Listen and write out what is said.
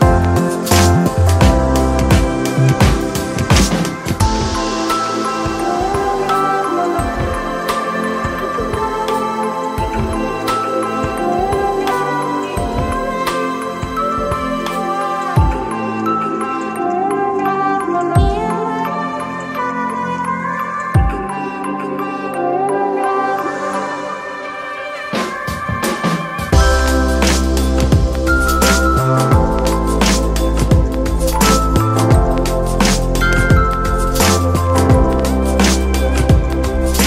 (no speech)